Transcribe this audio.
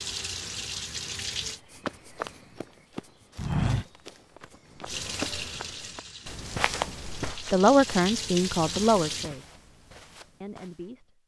The lower currents being called the lower stage. And beast